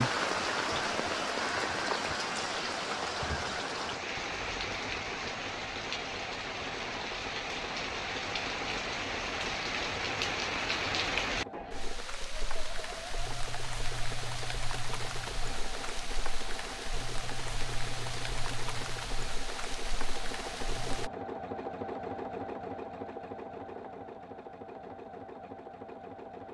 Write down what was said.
(no speech)